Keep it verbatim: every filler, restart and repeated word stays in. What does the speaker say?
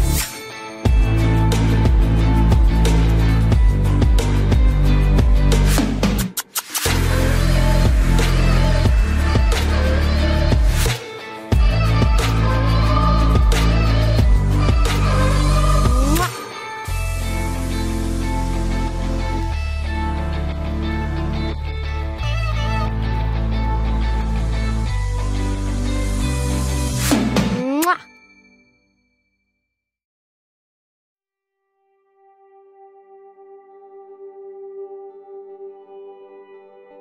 (no speech)